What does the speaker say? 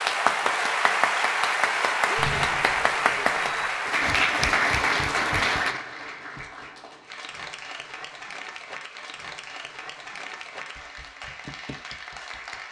(no speech)